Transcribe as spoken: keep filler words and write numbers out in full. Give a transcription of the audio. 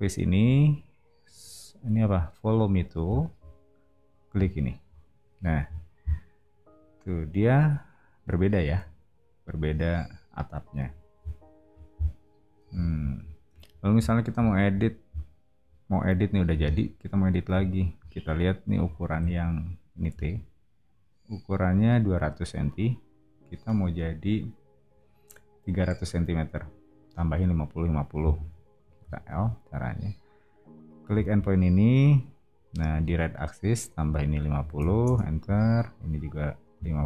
Wis ini ini apa? Follow me to. Klik ini. Nah, tuh dia berbeda ya. Berbeda atapnya. Hmm. Lalu misalnya kita mau edit mau edit nih, udah jadi, kita mau edit lagi. Kita lihat nih ukuran yang ini T. Ukurannya dua ratus sentimeter. Kita mau jadi tiga ratus sentimeter. Tambahin lima puluh lima puluh. Kita L caranya. Klik endpoint ini. Nah, di right axis tambah ini lima puluh, enter. Ini juga lima